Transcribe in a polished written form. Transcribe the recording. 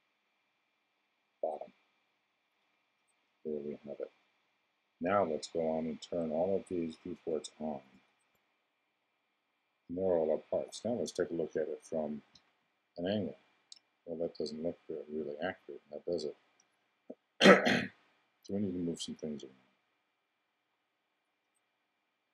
bottom. There we have it. Now let's go on and turn all of these viewports on. And they're all our parts. Now let's take a look at it from an angle. Well, that doesn't look really accurate, now does it? So we need to move some things around.